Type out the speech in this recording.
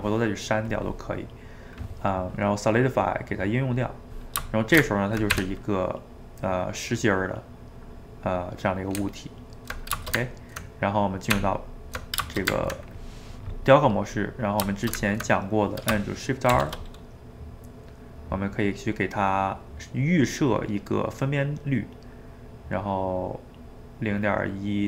回头再去删掉都可以然后 Solidify 给它应用掉，然后这时候呢，它就是一个实心的这样的一个物体 ，OK， 然后我们进入到这个雕刻模式，然后我们之前讲过的，按住 Shift+R， 我们可以去给它预设一个分辨率，然后0.1